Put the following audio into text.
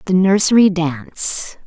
The Nursery Dance.